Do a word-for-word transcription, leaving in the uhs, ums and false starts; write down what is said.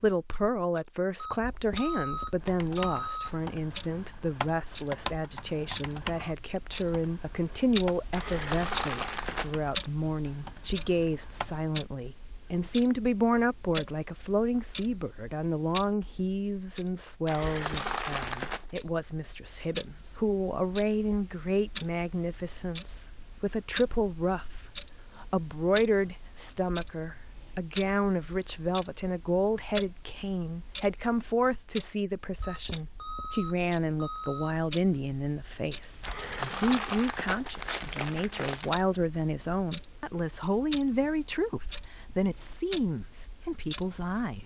Little Pearl at first clapped her hands, but then lost for an instant the restless agitation that had kept her in a continual effervescence throughout the morning. She gazed silently, and seemed to be borne upward like a floating sea bird on the long heaves and swells of sound. It was Mistress Hibbins, who, arrayed in great magnificence, with a triple ruff, a broidered stomacher, a gown of rich velvet, and a gold-headed cane, had come forth to see the procession. She ran and looked the wild Indian in the face, and he grew conscious of a nature wilder than his own, not less holy in very truth than it seems in people's eyes.